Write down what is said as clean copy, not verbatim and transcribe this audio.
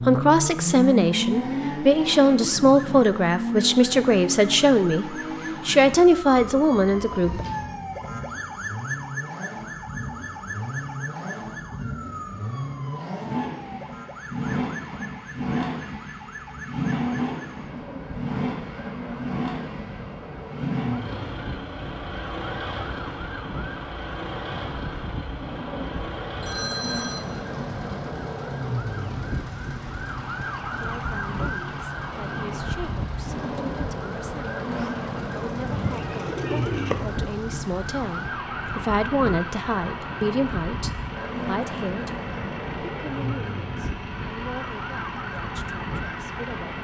On cross-examination, being shown the small photograph which Mr. Graves had shown me, she identified the woman in the group. Small town. If I had wanted to hide, medium height, light-haired, and more black without striped dress with a red